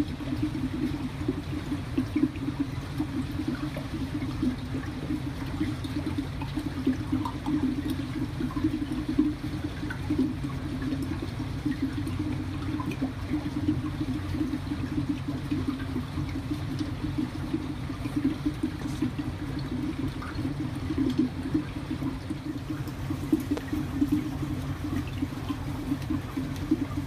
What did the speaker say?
(no speech)